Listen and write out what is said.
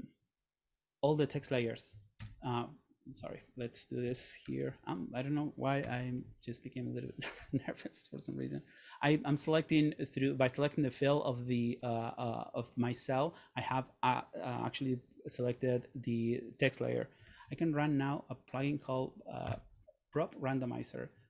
all the text layers. Sorry, let's do this here. I don't know why I just became a little bit nervous for some reason. I'm selecting by selecting the fill of the of my cell. I have actually selected the text layer. I can run now a plugin called Prop Randomizer,